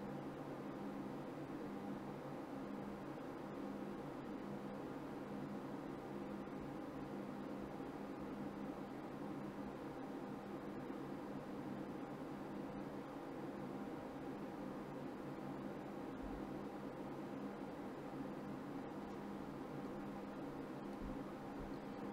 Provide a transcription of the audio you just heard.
(no speech)